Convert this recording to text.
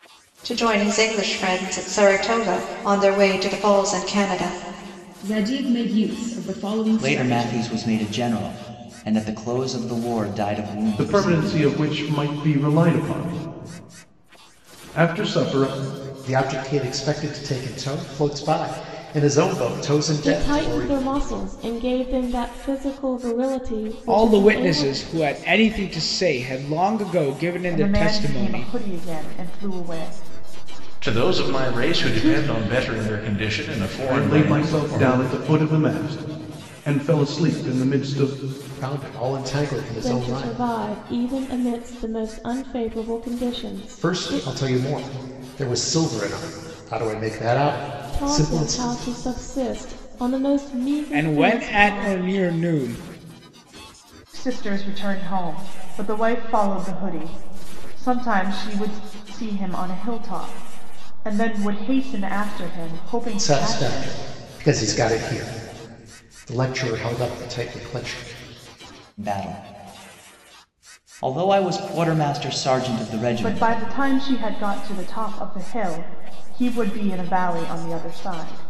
to join his English friends at Saratoga on their way to the Falls and Canada. Zadig made use of the following Later, Matthews was made a general, and at the close of the war died of wounds, the permanency of which might be relied upon. After supper, the object he had expected to take in tow floats by, and his own boat tows him dead. He tightened their muscles and gave them that physical virility. All the witnesses who had anything to say had long ago given in their testimony. Again and flew away. To those of my race who depend on bettering their condition in a foreign land, I laid myself down at the foot of the mast, and fell asleep in the midst of found it all entangled in his own mind. To survive even amidst the most unfavorable conditions. First, I'll tell you more. There was silver in it. How do I make that out? Simple and how to subsist on the most meager. And when at or near noon, sisters returned home, but the wife followed the hoodie. Sometimes she would see him on a hilltop, and then would hasten after him, hoping to catch him. Because he's got it here. The lecturer held up the tightly clenched battle. Although I was quartermaster sergeant of the regiment, but by the time she had got to the top of the hill, he would be in a valley on the other side.